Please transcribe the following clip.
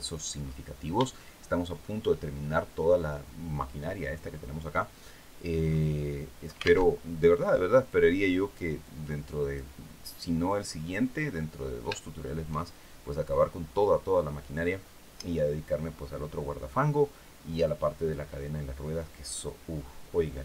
ingresos significativos. Estamos a punto de terminar toda la maquinaria esta que tenemos acá. Espero, de verdad esperaría yo que dentro de, si no el siguiente, dentro de 2 tutoriales más, pues acabar con toda la maquinaria y a dedicarme pues al otro guardafango y a la parte de la cadena y las ruedas, que oigan,